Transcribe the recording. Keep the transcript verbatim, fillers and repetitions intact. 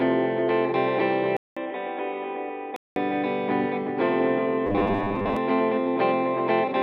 (no speech)